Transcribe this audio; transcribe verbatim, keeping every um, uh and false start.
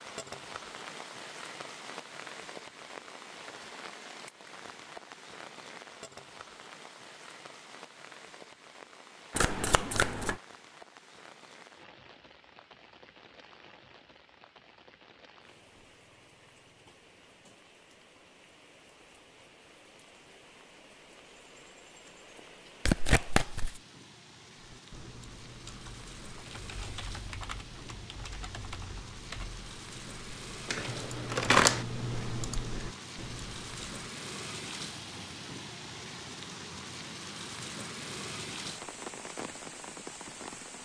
(no speech)